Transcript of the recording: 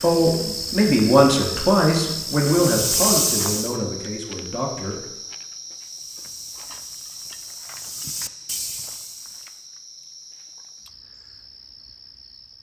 Oh, maybe once or twice when Will has positively known of a case where a doctor